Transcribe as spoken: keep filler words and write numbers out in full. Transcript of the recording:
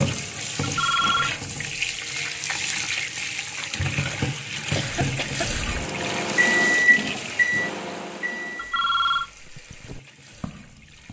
(no speech)